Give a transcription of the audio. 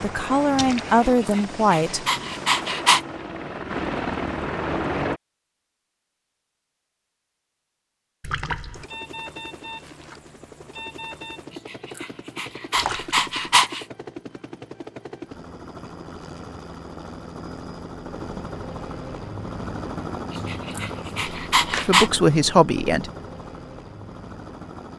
the coloring other than white for books were his hobby, and